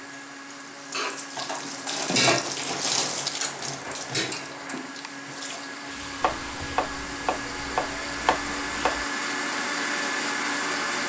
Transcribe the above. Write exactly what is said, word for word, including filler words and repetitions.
(no speech)